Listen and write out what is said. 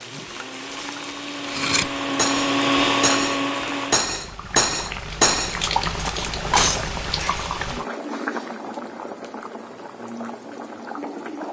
(no speech)